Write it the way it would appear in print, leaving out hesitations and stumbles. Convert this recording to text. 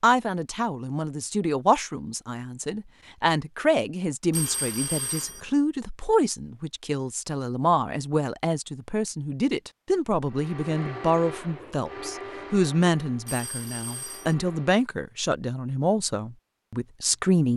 "I found a towel in one of the studio washrooms," I answered, "and Craig has demonstrated that it is a clue to the poison which killed Stella Lamar as well as to the person who did it." Then probably he began to borrow from Phelps, who's Manton's backer now, until the banker shut down on him also. With screaming